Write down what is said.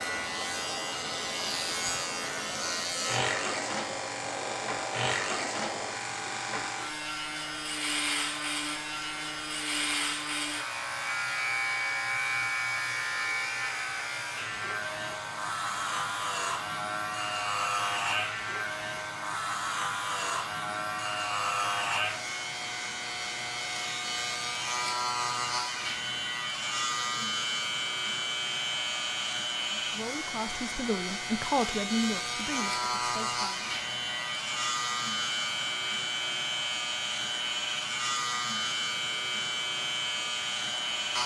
Roll across to his pavilion and call to Edmund Wilkes to bring us to the State Fire.